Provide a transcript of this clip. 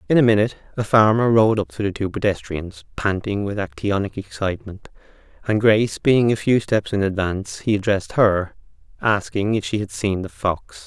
In a minute, a farmer rode up to the two pedestrians, panting with acteonic excitement, and Grace, being a few steps in advance, he addressed her, asking if she had seen the fox.